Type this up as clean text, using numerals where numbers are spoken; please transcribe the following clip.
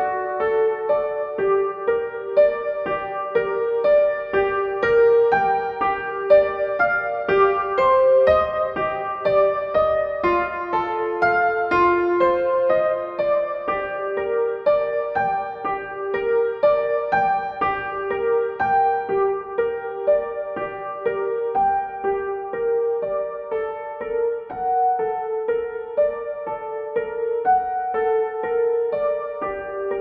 (no speech)